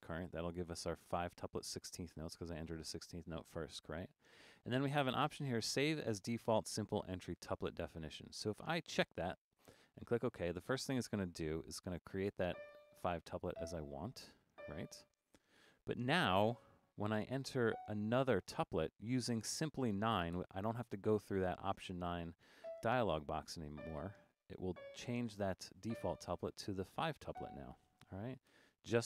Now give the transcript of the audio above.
correct? That'll give us our 5-tuplet 16th notes because I entered a 16th note first, correct? And then we have an option here, save as default simple entry tuplet definition. So if I check that and click OK, the first thing it's going to do is going to create that 5-tuplet as I want, right? But now, when I enter another tuplet using simply 9, I don't have to go through that option 9 dialog box anymore. It will change that default tuplet to the 5-tuplet now, all right? Just